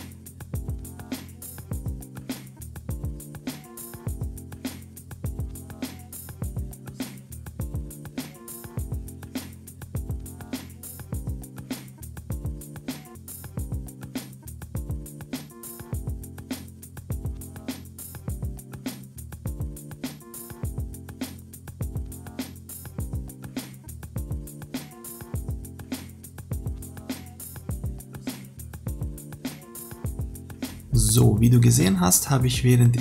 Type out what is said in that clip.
So, wie du gesehen hast, habe ich während